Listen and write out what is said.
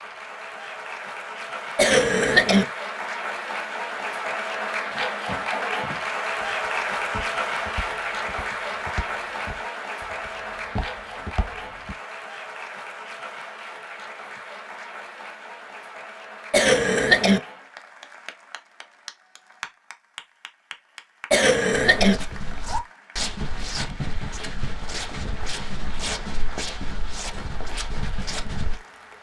(no speech)